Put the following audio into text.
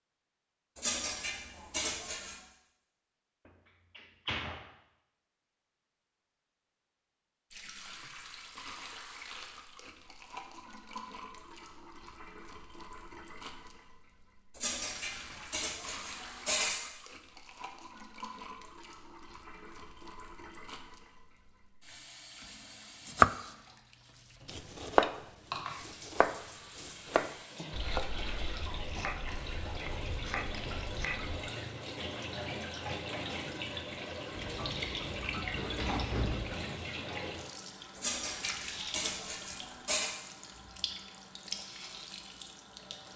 (no speech)